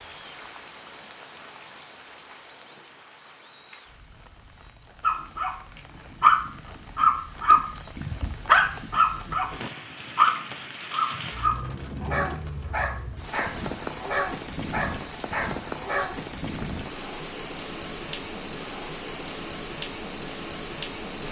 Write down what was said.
(no speech)